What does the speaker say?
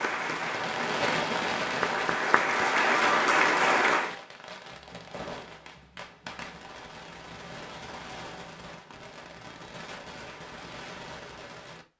(no speech)